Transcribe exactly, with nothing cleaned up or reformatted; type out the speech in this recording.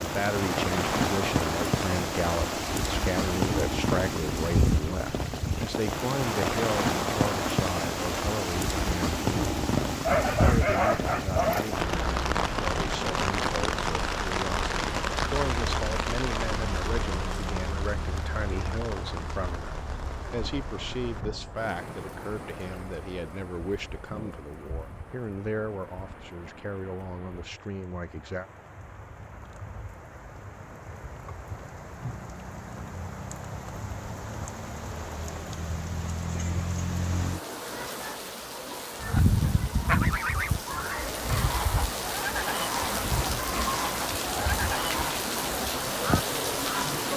battery change position like Planet Gallop, scattering that straggler right and left. As they climbed the hill on the far side, artillery began moving. Here the youth got amazing while they suddenly felt of curiosity. During this halt, many men in the regiment began erecting tiny hills in front of them. As he perceived this fact, it occurred to him that he had never wished to come to the war. Here and there were officers carried along on the stream like exact.